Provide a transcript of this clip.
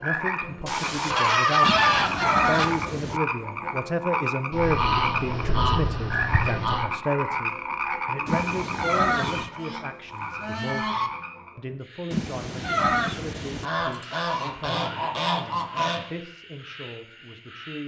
Nothing can possibly be done without it, buried in oblivion whatever is unworthy of being transmitted down to posterity, and it renders all illustrious actions immortal, and in the full enjoyment of tranquillity, peace, and prosperity. This, in short, was the true